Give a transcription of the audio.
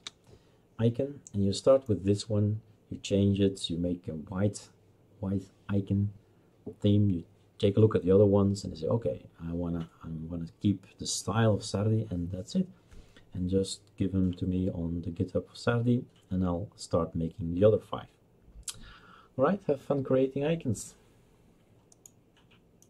icon, and you start with this one. You change it, you make a white icon theme. You take a look at the other ones and you say, okay, I'm gonna keep the style of Sardi, and that's it. And just give them to me on the GitHub of Sardi, and I'll start making the other 5. All right, have fun creating icons.